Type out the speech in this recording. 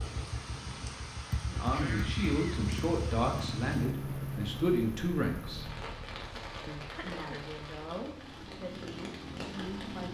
Arms with shields and short darts landed and stood in 2 ranks.